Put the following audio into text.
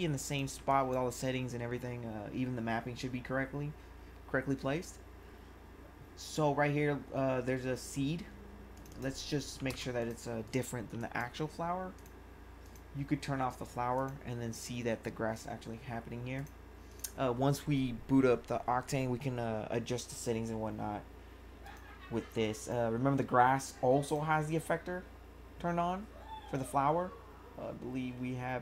in the same spot with all the settings and everything. Even the mapping should be correctly placed. So right here, there's a seed. Let's just make sure that it's different than the actual flower. You could turn off the flower and then see that the grass is actually happening here. Once we boot up the Octane, we can adjust the settings and whatnot with this. Remember, the grass also has the effector turned on for the flower. I believe we have